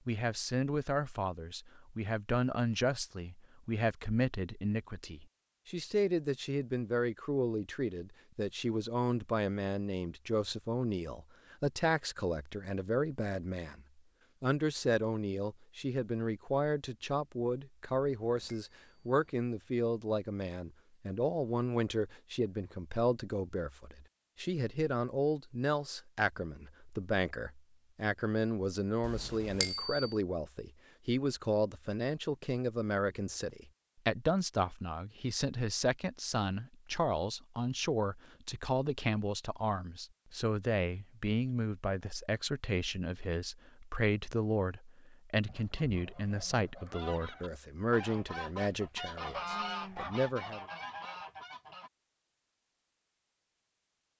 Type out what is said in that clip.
We have sinned with our fathers, we have done unjustly, we have committed iniquity." She stated that she had been very cruelly treated, that she was owned by a man named Joseph O'Neill, a tax collector and a very bad man. Under said O'Neill she had been required to chop wood, curry horses, work in the field like a man, and all one winter she had been compelled to go barefooted. She had hit on old Nels Ackerman, the banker. Ackerman was enormously and incredibly wealthy. He was called the financial king of American City. At Dunstaffnage he sent his second son, Charles, on shore to call the Campbells to arms. So they, being moved by this exhortation of his, prayed to the Lord, and continued in the sight of the Lord, earth emerging to their magic chariots, but never had